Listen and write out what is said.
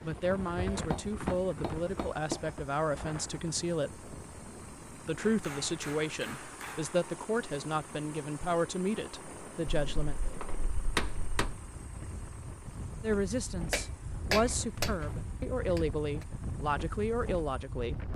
but their minds were too full of the political aspect of our offense to conceal it. The truth of the situation is that the court has not been given power to meet it, the judge lamented. Their resistance was superb, or illegally, logically or illogically,